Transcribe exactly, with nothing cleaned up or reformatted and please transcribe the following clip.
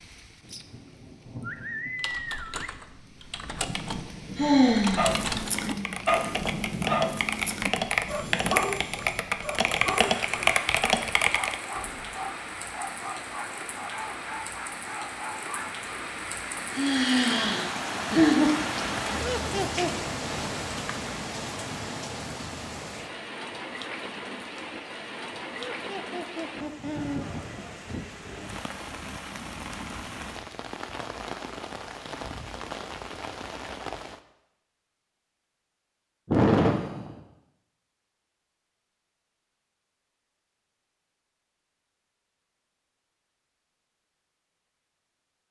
(no speech)